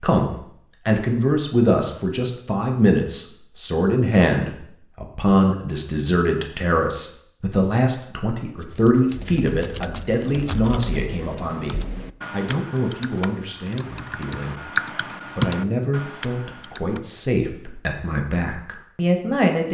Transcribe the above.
Come and converse with us for just 5 minutes, sword in hand, upon this deserted terrace. With the last 20 or 30 feet of it, a deadly nausea came upon me. I don't know if you will understand my feeling, but I never felt quite safe at my back.